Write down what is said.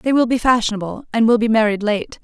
They will be fashionable and will be married late.